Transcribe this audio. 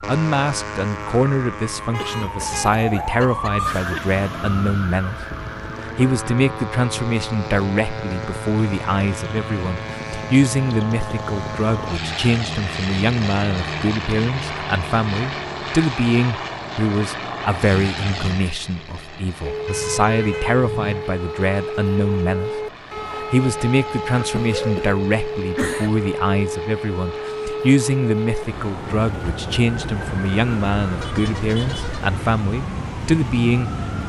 unmasked and cornered at this function of a society terrified by the dread unknown menace. He was to make the transformation directly before the eyes of everyone, using the mythical drug which changed him from a young man of good appearance and family to the being who was a very incarnation of evil, the society terrified by the dread unknown menace. He was to make the transformation directly before the eyes of everyone, using the mythical drug which changed him from a young man of good appearance and family to the being